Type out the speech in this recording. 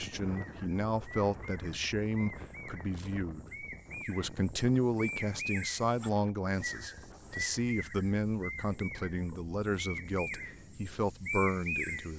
question, he now felt that his shame could be viewed. He was continually casting sidelong glances to see if the men were contemplating the letters of guilt he felt burned into his